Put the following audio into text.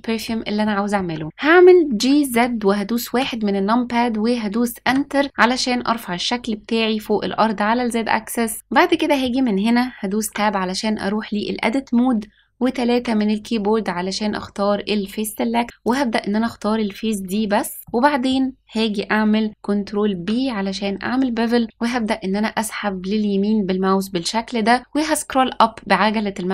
برفيوم اللي انا عاوزه اعمله. هعمل GZ وهدوس 1 من النمباد وهدوس انتر علشان ارفع الشكل بتاعي فوق الارض على الزد اكسس. بعد كده هاجي من هنا هدوس تاب علشان اروح للاديت مود، و3 من الكيبورد علشان اختار الفيس سيلكت، وهبدأ ان انا اختار الفيس دي بس، وبعدين هاجي اعمل كنترول بي علشان اعمل بيفل، وهبدأ ان انا اسحب لليمين بالماوس بالشكل ده، وهسكرول اب بعجلة الماوس